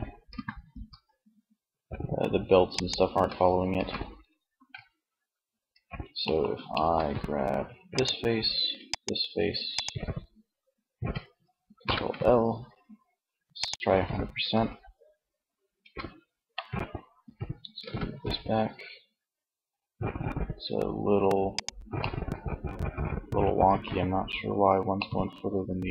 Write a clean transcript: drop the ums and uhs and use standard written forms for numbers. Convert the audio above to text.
the belts and stuff aren't following it. So if I grab this face, Control L, let's try 100%. So move this back. It's a little wonky. I'm not sure why one's going further than the